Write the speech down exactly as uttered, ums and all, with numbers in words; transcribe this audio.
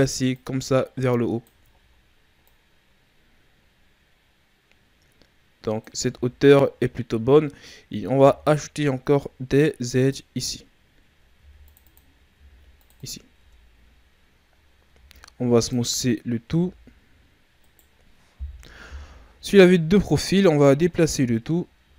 passer comme ça vers le haut. Donc cette hauteur est plutôt bonne. Et on va ajouter encore des edges ici. Ici. On va smoother le tout. Sur la vue de profil, on va déplacer le tout